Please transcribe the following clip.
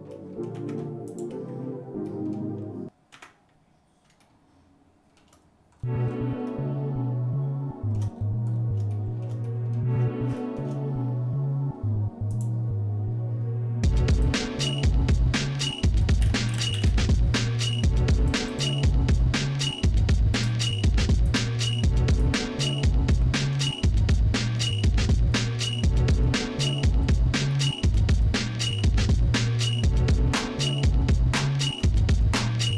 (no speech)